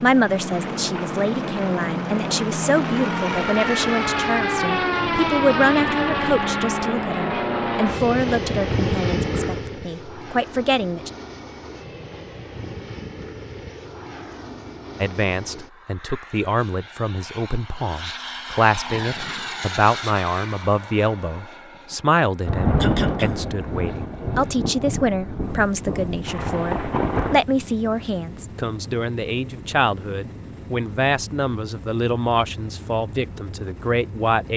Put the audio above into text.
My mother says that she was Lady Caroline, and that she was so beautiful that whenever she went to Charleston, people would run after her coach just to look at her. And Flora looked at her companions expectantly, quite forgetting that advanced and took the armlet from his open palm, clasping it about my arm above the elbow, smiled at him, and stood waiting. "I'll teach you this winter," promised the good-natured Flora. "Let me see your hands." Comes during the age of childhood, when vast numbers of the little Martians fall victim to the great white